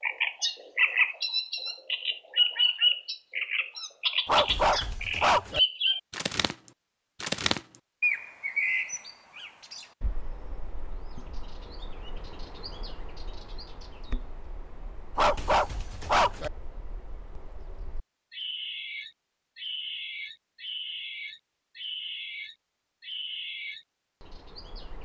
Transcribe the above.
(no speech)